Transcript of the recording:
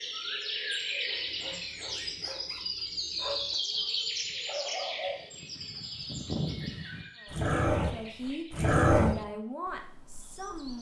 And I want some